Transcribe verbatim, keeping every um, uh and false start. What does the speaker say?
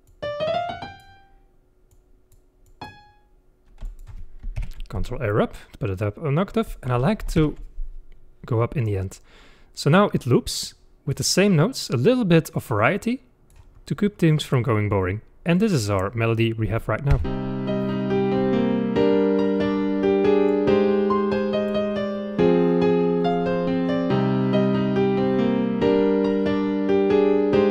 Control A up to put it up an octave, and I like to go up in the end. So now it loops with the same notes, a little bit of variety to keep things from going boring. And this is our melody we have right now.